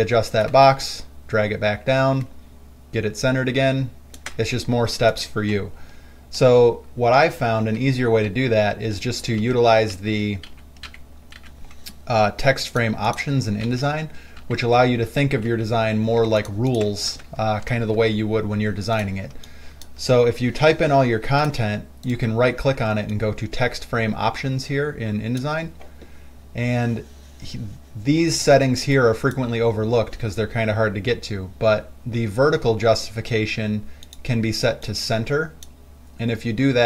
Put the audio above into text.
Adjust that box, drag it back down, get it centered again. It's just more steps for you. So what I found an easier way to do that is just to utilize the text frame options in InDesign, which allow you to think of your design more like rules, kind of the way you would when you're designing it. So if you type in all your content, you can right click on it and go to text frame options here in InDesign. And these settings here are frequently overlooked because they're kind of hard to get to, but the vertical justification can be set to center. And if you do that,